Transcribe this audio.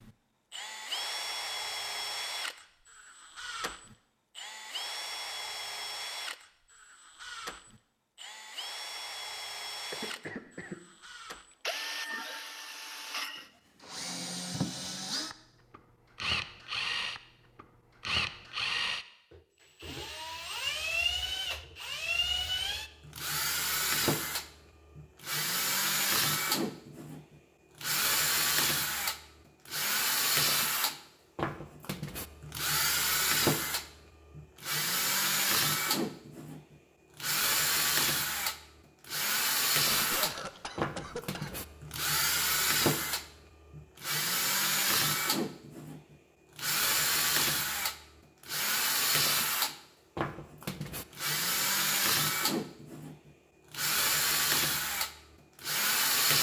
(no speech)